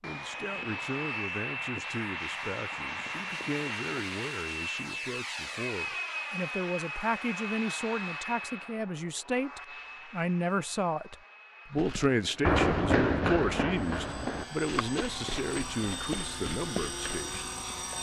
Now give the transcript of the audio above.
When the scout returned with answers to the dispatches, she became very wary as she approached the fort. And if there was a package of any sort in the taxicab as you state, I never saw it. Bull train stations were of course used, but it was necessary to increase the number of stations.